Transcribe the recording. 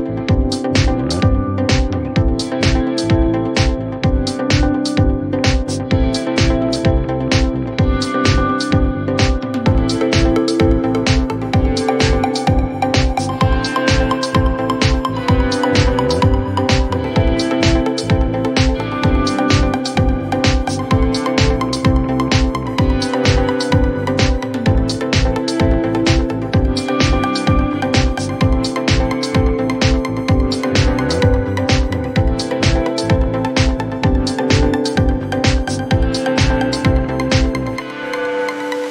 (no speech)